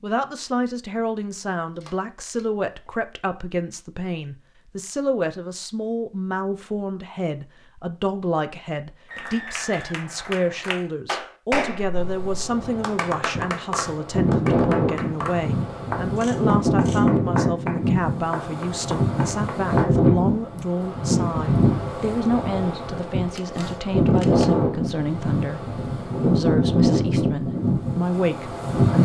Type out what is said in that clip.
Without the slightest heralding sound, a black silhouette crept up against the pane. The silhouette of a small, malformed head, a dog-like head, deep-set in square shoulders. Altogether there was something of a rush and hustle attendant upon getting away, and when at last I found myself in the cab bound for Euston, I sat back with a long-drawn sigh. There is no end to the fancies entertained by the Sioux concerning thunder, observes Mrs. Eastman. My wake.